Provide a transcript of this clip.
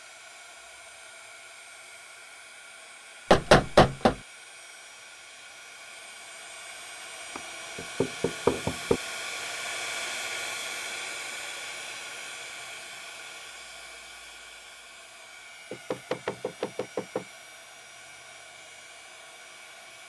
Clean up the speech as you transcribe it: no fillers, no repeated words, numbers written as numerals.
(no speech)